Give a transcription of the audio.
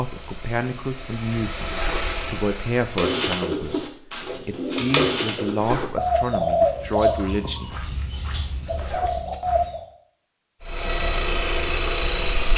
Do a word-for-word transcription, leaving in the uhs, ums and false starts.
of Copernicus and Newton to Voltaire for example, it seems that the laws of astronomy destroyed religion.